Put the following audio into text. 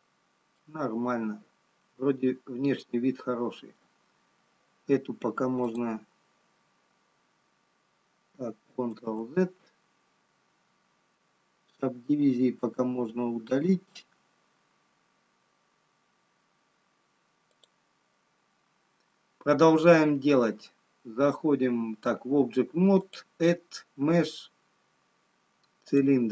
Нормально. Вроде внешний вид хороший. Эту пока можно... Так, Ctrl-Z. Сабдивизии пока можно удалить. Продолжаем делать. Заходим так в Object Mode, Add Mesh, цилиндр.